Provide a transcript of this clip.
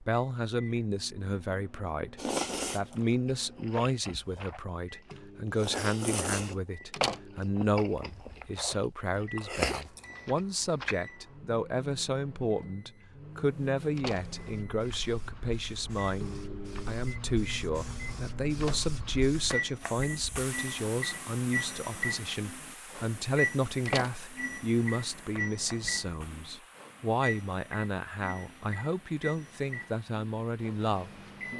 Belle has a meanness in her very pride. That meanness rises with her pride and goes hand in hand with it, and no one is so proud as Belle. One subject, though ever so important, could never yet engross your capacious mind. I am too sure that they will subdue such a fine spirit as yours, unused to opposition, and tell it not in Gath, you must be Mrs. Solmes. Why, my Anna Howe, I hope you don't think that I'm already in love.